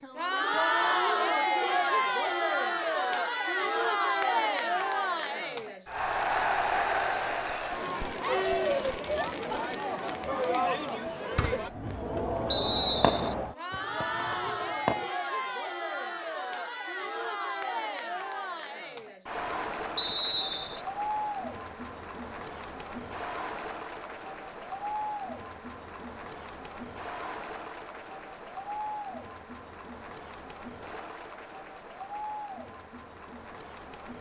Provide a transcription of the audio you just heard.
(no speech)